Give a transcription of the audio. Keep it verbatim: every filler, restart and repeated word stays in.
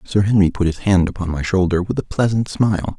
Sir Henry put his hand upon my shoulder with a pleasant smile.